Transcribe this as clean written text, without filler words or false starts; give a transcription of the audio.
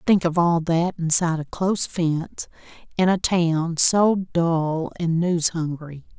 Think of all that inside a close fence in a town so dull and news-hungry.